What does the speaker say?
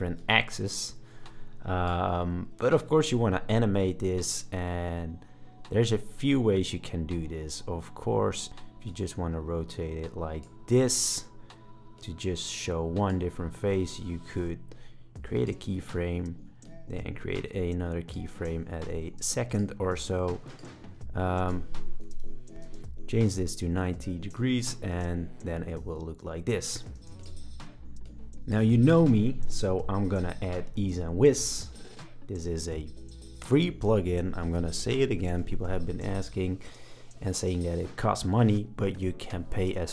different axes. But of course you want to animate this, and there's a few ways you can do this. Of course, if you just want to rotate it like this to just show one different face, you could create a keyframe, then create another keyframe at a second or so. Change this to 90 degrees and then it will look like this. Now you know me, so I'm gonna add Ease and Whiz. This is a free plugin. I'm gonna say it again. People have been asking and saying that it costs money, but you can pay as